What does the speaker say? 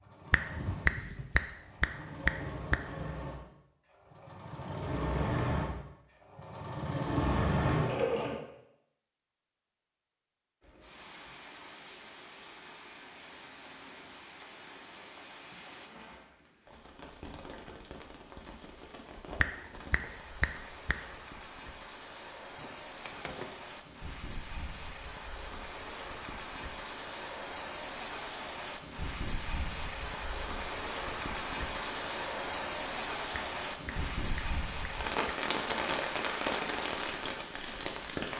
(no speech)